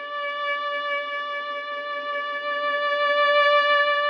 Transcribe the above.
(no speech)